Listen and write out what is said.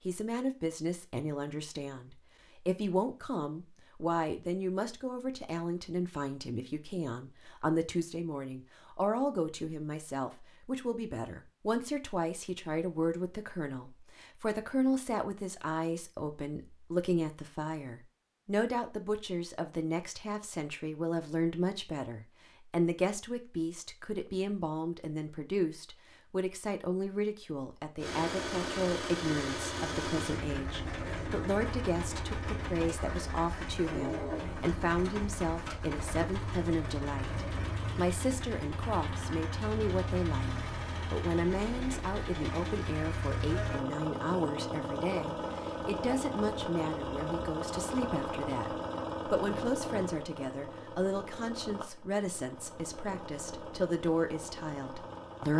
He's a man of business and he'll understand. If he won't come, why, then you must go over to Allington and find him, if you can, on the Tuesday morning, or I'll go to him myself, which will be better. Once or twice he tried a word with the Colonel, for the Colonel sat with his eyes open, looking at the fire. No doubt the butchers of the next half-century will have learned much better, and the Guestwick beast, could it be embalmed and then produced, would excite only ridicule at the agricultural ignorance of the present age. But Lord De Guest took the praise that was offered to him, and found himself in a seventh heaven of delight. My sister and Crofts may tell me what they like, but when a man's out in the open air for 8 or 9 hours every day, it doesn't much matter where he goes to sleep after that. But when close friends are together, a little conscience reticence is practiced till the door is tiled.